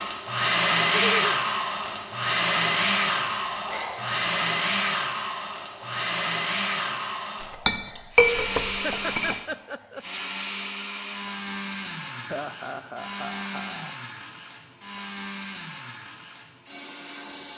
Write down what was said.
(no speech)